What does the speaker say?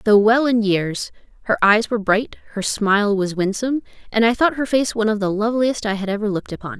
Though well in years, her eyes were bright, her smile was winsome, and I thought her face one of the loveliest I had ever looked upon.